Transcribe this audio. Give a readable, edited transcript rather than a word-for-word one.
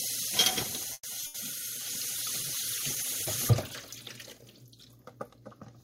(no speech)